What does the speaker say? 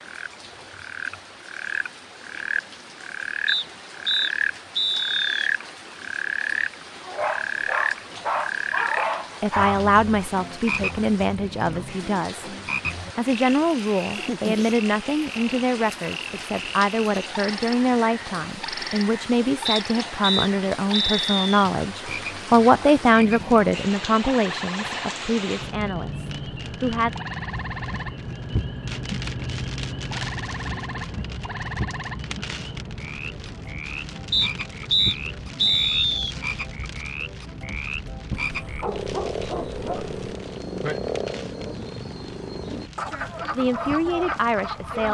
if I allowed myself to be taken advantage of as he does. As a general rule, they admitted nothing into their records except either what occurred during their lifetime, and which may be said to have come under their own personal knowledge, or what they found recorded in the compilations of previous analysts, who had the infuriated Irish assailed